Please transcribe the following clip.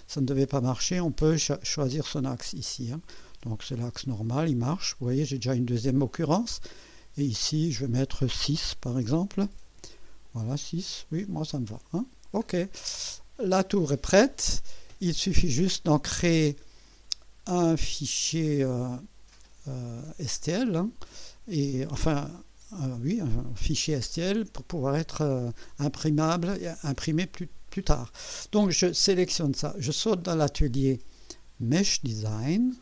ça ne devait pas marcher, on peut choisir son axe ici. Donc c'est l'axe normal, il marche. Vous voyez, j'ai déjà une deuxième occurrence. Et ici, je vais mettre 6 par exemple. Voilà, 6. Oui, moi ça me va. OK. La tour est prête. Il suffit juste d'en créer un fichier STL. Et enfin, oui, un fichier STL pour pouvoir être imprimable et imprimé plus tard. Donc je sélectionne ça. Je saute dans l'atelier Mesh Design.